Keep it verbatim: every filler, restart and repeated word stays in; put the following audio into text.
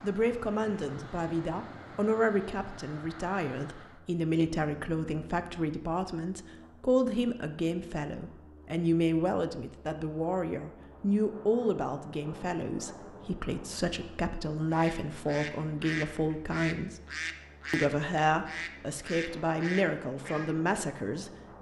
The brave Commandant Pravida, honorary captain retired in the military clothing factory department, called him a game fellow, and you may well admit that the warrior knew all about game fellows. He played such a capital knife and fork on game of all kinds. Over here escaped by miracle from the massacres